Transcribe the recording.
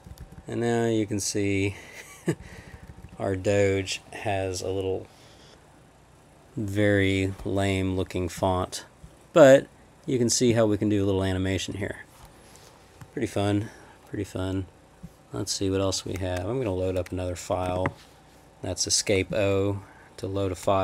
And now you can see our Doge has a little very lame looking font, but you can see how we can do a little animation here. Pretty fun, pretty fun. Let's see what else we have. I'm going to load up another file. That's Escape O to load a file.